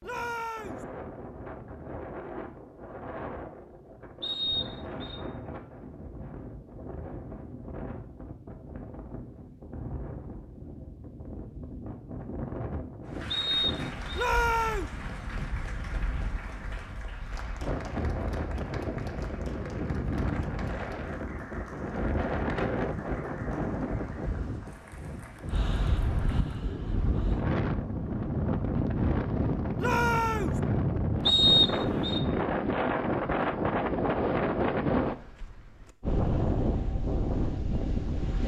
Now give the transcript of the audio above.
(no speech)